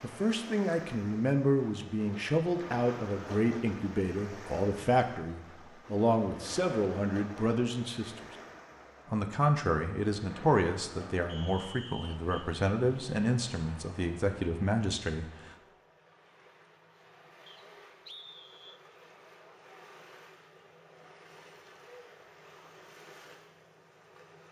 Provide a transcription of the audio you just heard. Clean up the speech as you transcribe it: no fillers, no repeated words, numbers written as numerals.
The first thing I can remember was being shoveled out of a great incubator called a factory, along with several hundred brothers and sisters. On the contrary, it is notorious that they are more frequently the representatives and instruments of the executive magistrate.